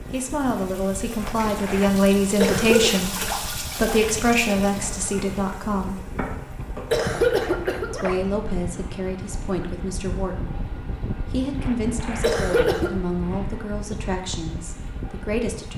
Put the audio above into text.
He smiled a little as he complied with the young lady's invitation, but the expression of ecstasy did not come. Toye Lopez had carried his point with Mr. Wharton. He had convinced Mrs. Rhoda that among all the girl's attractions, the greatest attraction